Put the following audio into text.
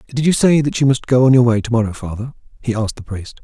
"Did you say that you must go on your way tomorrow, Father?" he asked the priest.